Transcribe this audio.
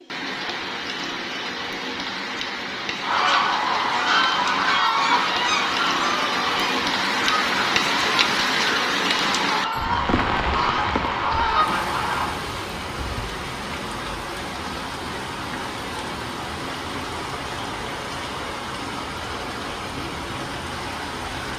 (no speech)